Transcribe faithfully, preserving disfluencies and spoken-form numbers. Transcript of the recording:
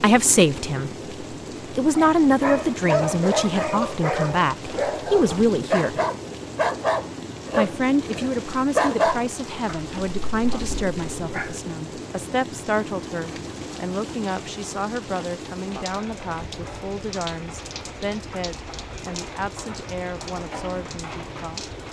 I have saved him. It was not another of the dreams in which he had often come back. He was really here. My friend, if you were to promise me the price of heaven, I would decline to disturb myself at this moment. A step startled her, and looking up, she saw her brother coming down the path with folded arms, bent head, and the absent air of one absorbed in deep thought.